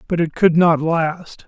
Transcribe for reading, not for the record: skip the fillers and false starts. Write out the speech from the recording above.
but it could not last.